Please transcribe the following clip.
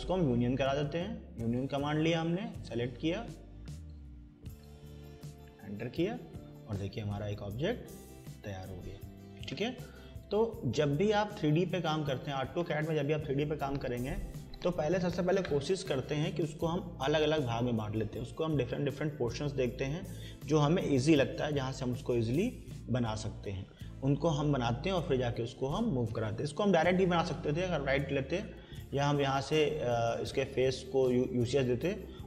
उसको हम यूनियन करा देते हैं। यूनियन कमांड लिया हमने, सेलेक्ट किया, एंटर किया और देखिए हमारा एक ऑब्जेक्ट तैयार हो गया। ठीक है, तो जब भी आप 3D पे काम करते हैं, AutoCAD में जब भी आप 3D पे काम करेंगे तो सबसे पहले कोशिश करते हैं कि उसको हम अलग अलग भाग में बांट लेते हैं। उसको हम डिफरेंट पोर्शंस देखते हैं जो हमें ईजी लगता है, जहाँ से हम उसको ईजिली बना सकते हैं, उनको हम बनाते हैं और फिर जाके उसको हम मूव कराते हैं। इसको हम डायरेक्ट भी बना सकते थे अगर राइट लेते, या हम यहाँ से इसके फेस को यूसीएस देते